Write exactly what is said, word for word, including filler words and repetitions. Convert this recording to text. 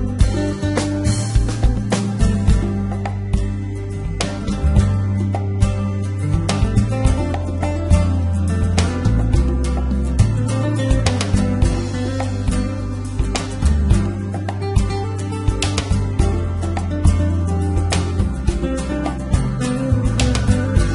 (no speech)